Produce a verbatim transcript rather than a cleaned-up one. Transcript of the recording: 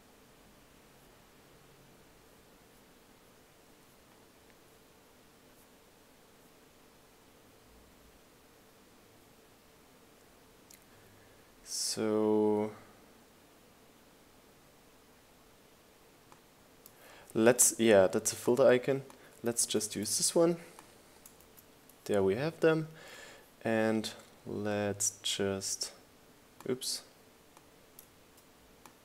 So let's, yeah, that's a filter icon. Let's just use this one. There we have them. And let's just, oops.